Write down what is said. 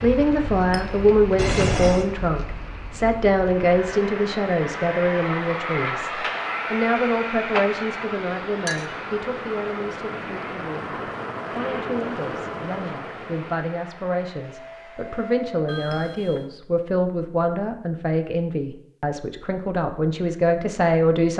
Leaving the fire, the woman went to a fallen trunk, sat down and gazed into the shadows gathering among the trees. And now that all preparations for the night were made, he took the animals to the foot and walked. Only 2 eagles, young, with budding aspirations, but provincial in their ideals, were filled with wonder and vague envy, eyes which crinkled up when she was going to say or do something